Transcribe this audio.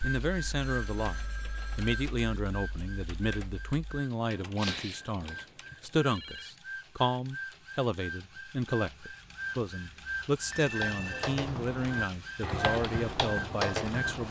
In the very center of the lot, immediately under an opening that admitted the twinkling light of 1 or 2 stars, stood Uncas, calm, elevated, and collected. His bosom looked steadily on the keen, glittering knife that was already upheld by his inexorable